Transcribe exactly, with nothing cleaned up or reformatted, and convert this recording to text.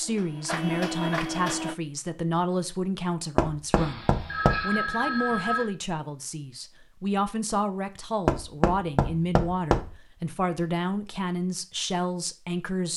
series of maritime catastrophes that the Nautilus would encounter on its run. When it plied more heavily traveled seas, we often saw wrecked hulls rotting in mid-water, and farther down, cannons, shells, anchors,